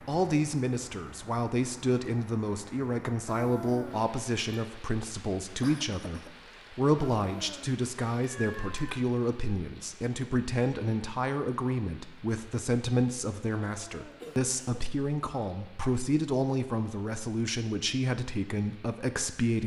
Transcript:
All these ministers, while they stood in the most irreconcilable opposition of principles to each other, were obliged to disguise their particular opinions and to pretend an entire agreement with the sentiments of their master. This appearing calm proceeded only from the resolution which he had taken of expiating